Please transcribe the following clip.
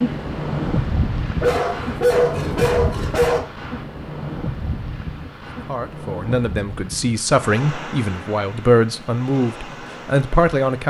Part for none of them could cease suffering, even wild birds, unmoved, and partly on account